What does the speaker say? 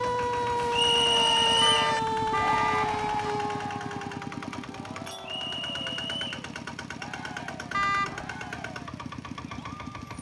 (no speech)